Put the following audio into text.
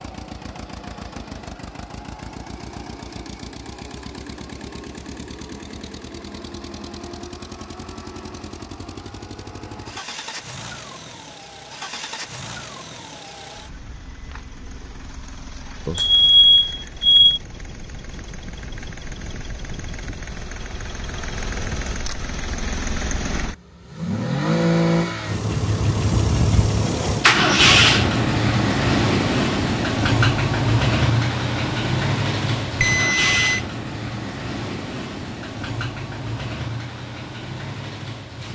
(no speech)